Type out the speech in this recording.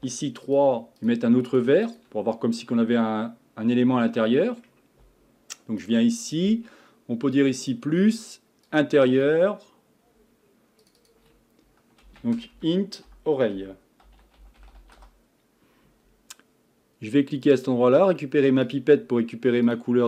Ici 3, ils mettent un autre vert pour avoir comme si on avait un élément à l'intérieur. Donc je viens ici, on peut dire ici plus, intérieur, donc int oreille. Je vais cliquer à cet endroit-là, récupérer ma pipette pour récupérer ma couleur